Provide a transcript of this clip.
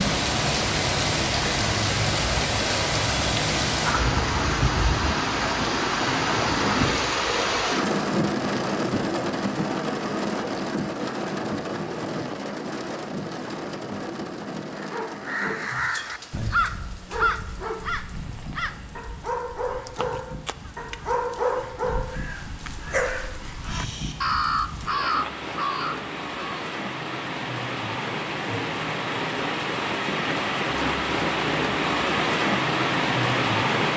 (no speech)